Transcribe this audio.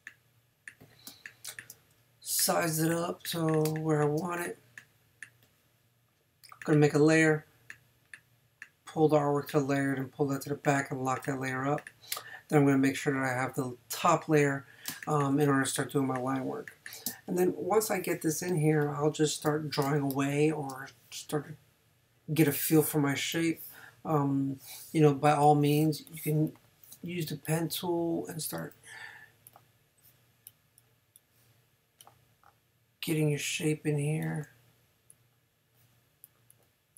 size it up to where I want it. I'm going to make a layer, pull the artwork to the layer, and pull that to the back and lock that layer up. Then I'm going to make sure that I have the top layer in order to start doing my line work. And then once I get this in here, I'll just start drawing away or start to get a feel for my shape. You know, by all means, you can use the pen tool and start getting your shape in here.